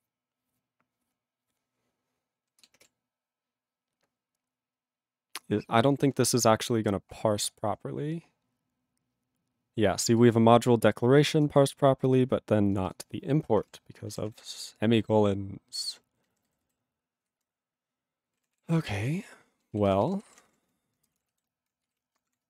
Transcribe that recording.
I don't think this is actually going to parse properly. Yeah, see, we have a module declaration parsed properly, but then not the import because of semicolons. Okay, well,